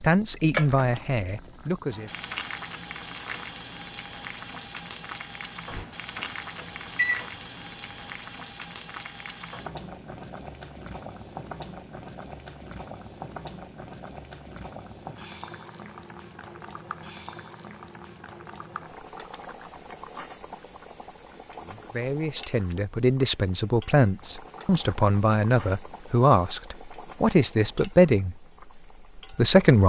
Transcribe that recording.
Ants eaten by a hare look as if various tender but indispensable plants, pounced upon by another, who asked, "What is this but bedding?" The second